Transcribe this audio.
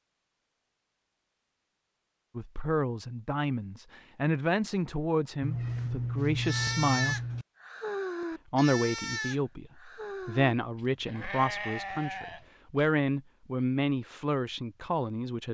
with pearls and diamonds, and advancing towards him with a gracious smile, on their way to Ethiopia, then a rich and prosperous country, wherein were many flourishing colonies which had